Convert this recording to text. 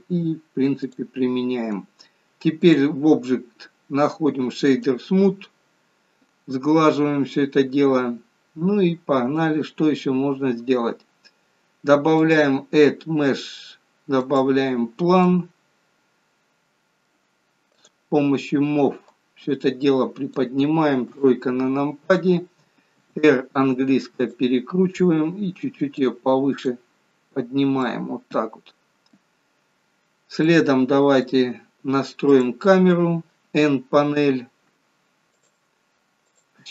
и в принципе применяем. Теперь в Object находим Shader Smooth, сглаживаем все это дело. Ну и погнали, что еще можно сделать. Добавляем Add Mesh, добавляем план. С помощью MOV все это дело приподнимаем, тройка на нампаде. R английское перекручиваем и чуть-чуть ее повыше поднимаем. Вот так вот. Следом давайте настроим камеру, N-панель.